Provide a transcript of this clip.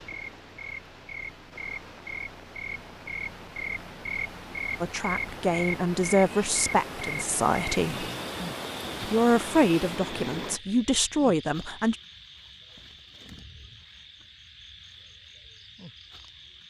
Attract, gain, and deserve respect in society. You're afraid of documents, you destroy them, and